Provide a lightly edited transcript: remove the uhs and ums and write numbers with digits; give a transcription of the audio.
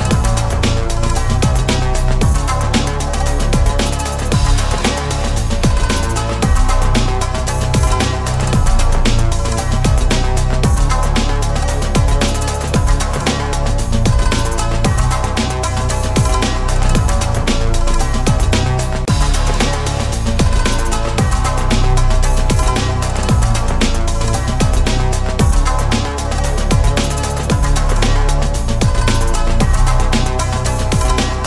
(no speech)